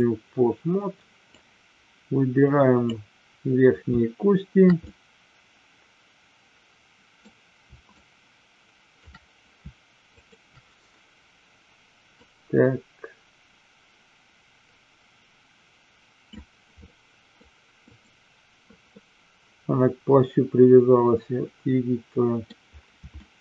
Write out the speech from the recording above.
под мод. Выбираем верхние кости. Так. Она к плащу привязалась, видите,